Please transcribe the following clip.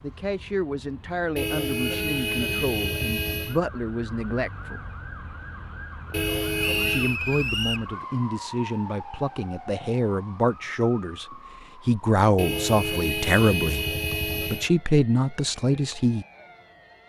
The cashier was entirely under machine control, and Butler was neglectful. She employed the moment of indecision by plucking at the hair of Bart's shoulders. He growled softly, terribly, but she paid not the slightest heed.